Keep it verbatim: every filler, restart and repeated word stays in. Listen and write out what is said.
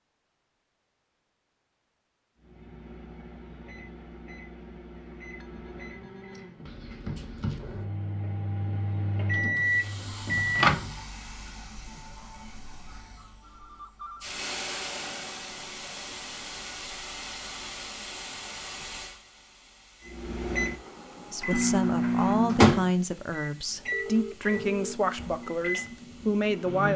With some of all the kinds of herbs. Deep-drinking swashbucklers who made the wild